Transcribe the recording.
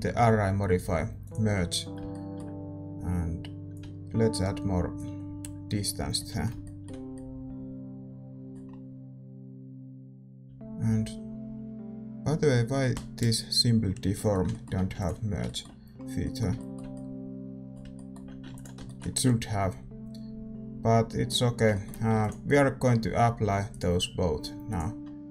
the RI modify merge, and let's add more distance there. And by the way, why this simple deform don't have merge feature? It should have, but it's okay. We are going to apply those both now.